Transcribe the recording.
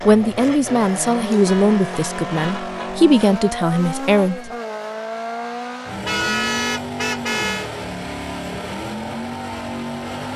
When the envious man saw that he was alone with this good man, he began to tell him his errand.